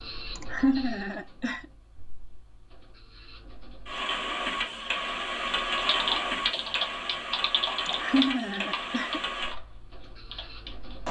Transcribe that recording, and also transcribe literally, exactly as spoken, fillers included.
(no speech)